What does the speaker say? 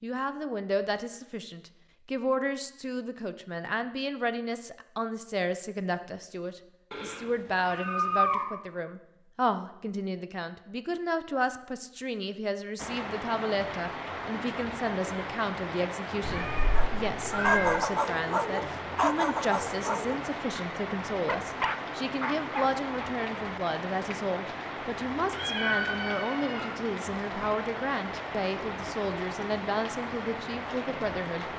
You have the window that is sufficient. Give orders to the coachman, and be in readiness on the stairs to conduct us, steward." The steward bowed and was about to quit the room. "Ah," continued the Count, "be good enough to ask Pastrini if he has received the tavoletta, and if he can send us an account of the execution." "Yes, I know," said Franz, "that human justice is insufficient to console us. She can give blood in return for blood, that is all. But you must demand from her only what it is in her power to grant. Pray for the soldiers and advance them to the chief with the brotherhood.